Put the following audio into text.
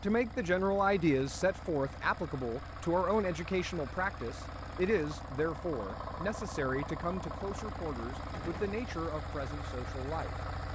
To make the general ideas set forth applicable to our own educational practice, it is, therefore, necessary to come to closer quarters with the nature of present social life.